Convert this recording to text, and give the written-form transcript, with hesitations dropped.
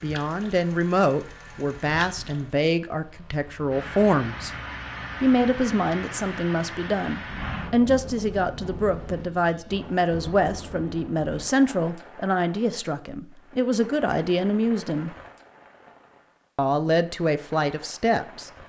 Beyond and remote were vast and vague architectural forms. He made up his mind that something must be done, and just as he got to the brook that divides Deep Meadows West from Deep Meadows Central, an idea struck him. It was a good idea and amused him. Led to a flight of steps,